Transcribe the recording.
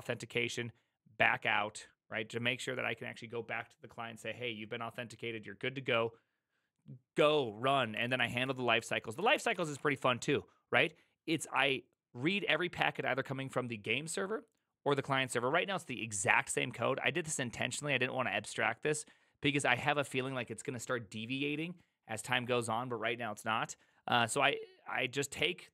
authentication back out, right? To make sure that I can actually go back to the client and say, hey, you've been authenticated. You're good to go. Go, run. And then I handle the life cycles. The life cycles is pretty fun too, right? I read every packet either coming from the game server or the client server. Right now, it's the exact same code. I did this intentionally. I didn't want to abstract this because I have a feeling like it's going to start deviating as time goes on, but right now it's not. So I just take